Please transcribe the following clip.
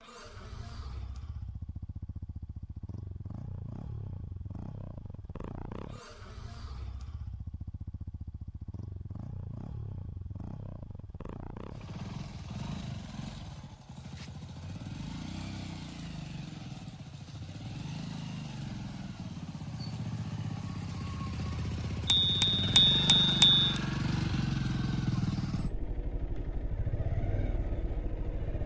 (no speech)